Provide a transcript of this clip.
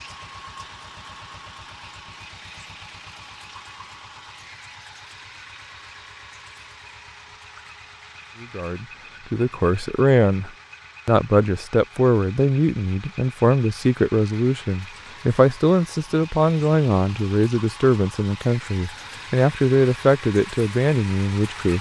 Regard to the course it ran. Not budge a step forward, they mutinied and formed a secret resolution. If I still insisted upon going on, to raise a disturbance in the country, and after they had effected it, to abandon me, in which case